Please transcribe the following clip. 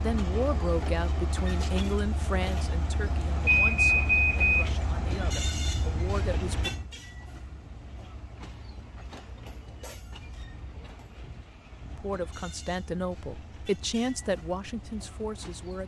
Then war broke out between England, France, and Turkey on the one side and Russia on the other. A war that was... port of Constantinople. It chanced that Washington's forces were